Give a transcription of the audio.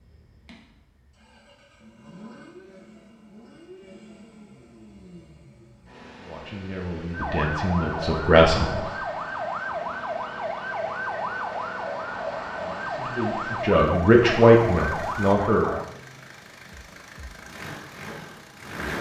Watching there will be the dancing notes of grasshopper. The jug, rich white milk, not her.